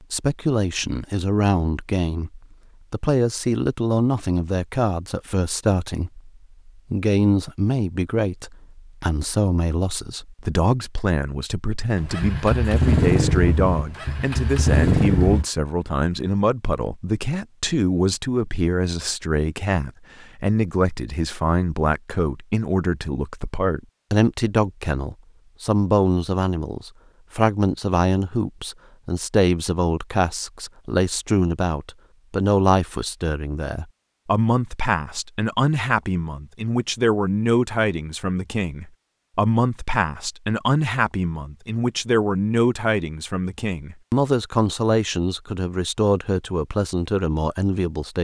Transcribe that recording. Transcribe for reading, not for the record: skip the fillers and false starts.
Speculation is a round game. The players see little or nothing of their cards at first starting. Gains may be great, and so may losses. The dog's plan was to pretend to be but an everyday stray dog, and to this end he rolled several times in a mud puddle. The cat, too, was to appear as a stray cat, and neglected his fine black coat in order to look the part. An empty dog kennel, some bones of animals, fragments of iron hoops, and staves of old casks lay strewn about, but no life was stirring there. A month passed, an unhappy month, in which there were no tidings from the king. A month passed, an unhappy month, in which there were no tidings from the king. Mother's consolations could have restored her to a pleasanter and more enviable state